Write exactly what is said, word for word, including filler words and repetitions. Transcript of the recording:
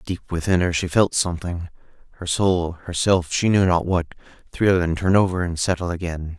Deep within her she felt something. Her soul, herself, she knew not what, thrilled and turn over and settle again.